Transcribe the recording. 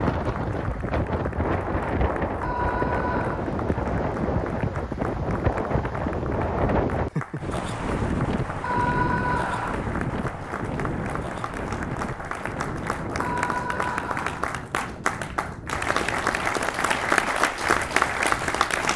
(no speech)